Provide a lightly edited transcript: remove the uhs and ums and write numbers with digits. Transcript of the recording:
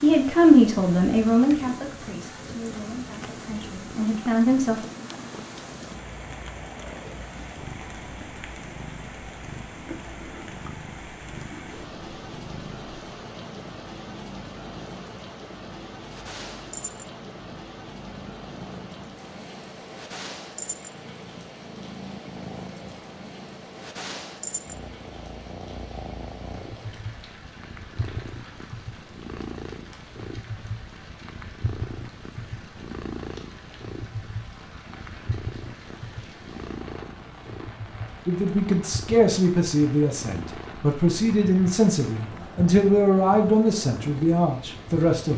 He had come, he told them, a Roman Catholic priest to a Roman Catholic country, and had found himself we could scarcely perceive the ascent, but proceeded insensibly until we arrived on the centre of the arch. The rest of